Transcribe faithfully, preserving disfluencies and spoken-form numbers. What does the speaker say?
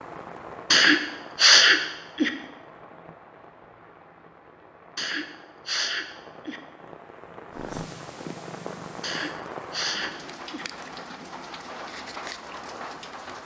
(no speech)